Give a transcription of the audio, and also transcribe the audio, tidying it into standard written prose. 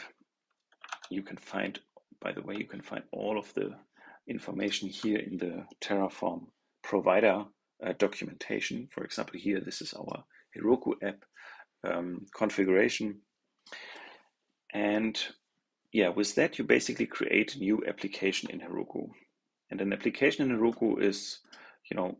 You can find, by the way, you can find all of the information here in the Terraform provider documentation. For example, here, this is our Heroku app configuration. And yeah, with that, you basically create a new application in Heroku. And an application in Heroku is, you know,